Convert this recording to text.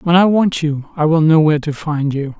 When I want you, I will know where to find you.